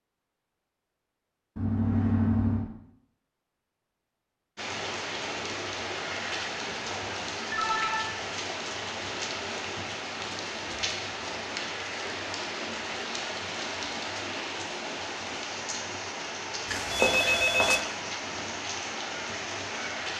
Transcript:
(no speech)